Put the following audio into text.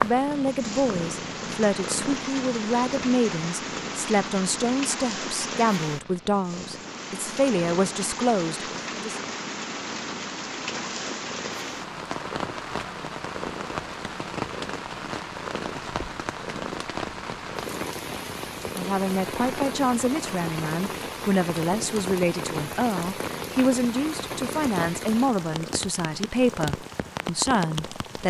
bare-legged boys flirted sweetly with ragged maidens, slept on stone steps, gambled with dolls. Its failure was disclosed. Having met quite by chance a literary man, who nevertheless was related to an earl, he was induced to finance a moribund society paper, concerned that